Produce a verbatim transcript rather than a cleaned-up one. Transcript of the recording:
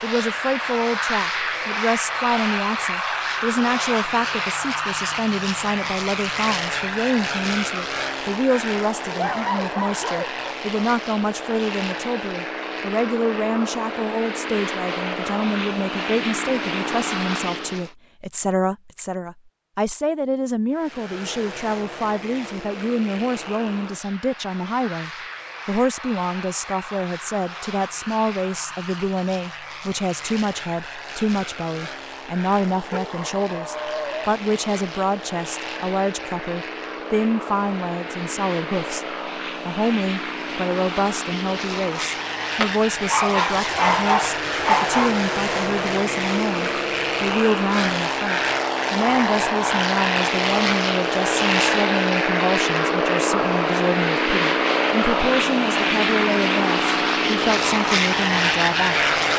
It was a frightful old trap. It rests flat on the axle. It is an actual fact that the seats were suspended inside it by leather thongs. The rain came into it. The wheels were rusted and eaten with moisture. It would not go much further than the Tilbury. A regular ramshackle old stage wagon. The gentleman would make a great mistake if he trusted himself to it, et cetera, et cetera. I say that it is a miracle that you should have traveled five leagues without you and your horse rolling into some ditch on the highway. The horse belonged, as Scaufflaire had said, to that small race of the Boulonnais, which has too much head, too much belly, and not enough neck and shoulders, but which has a broad chest, a large crupper, thin, fine legs, and solid hoofs. A homely, but a robust and healthy race. Her voice was so abrupt and hoarse that the two women thought they heard the voice of a man. They wheeled round in affright. The man thus hastening on was the one whom they had just seen struggling in convulsions which are certainly deserving of pity. In proportion as the cabriolet advanced, he felt something within him draw back.